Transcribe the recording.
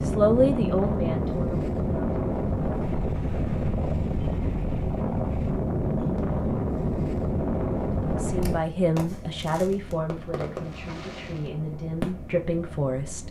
Slowly, the old man tore open the book. Seen by him, a shadowy form flitted from tree to tree in the dim, dripping forest.